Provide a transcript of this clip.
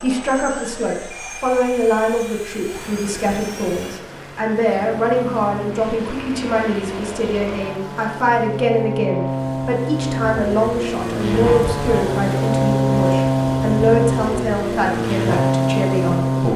He struck up the slope, following the line of retreat through the scattered thorns, and there, running hard and dropping quickly to my knees for steadier aim, I fired again and again, but each time a long shot and more obscured by the intervening bush, and low telltale thud came back to cheer me on.